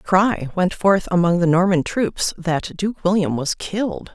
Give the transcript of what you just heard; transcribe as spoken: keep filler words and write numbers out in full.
Cry went forth among the Norman troops that Duke William was killed.